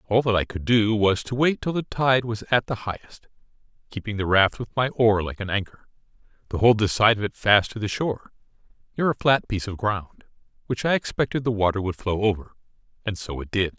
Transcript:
All that I could do was to wait till the tide was at the highest, keeping the raft with my oar like an anchor, to hold the side of it fast to the shore, near a flat piece of ground, which I expected the water would flow over, and so it did.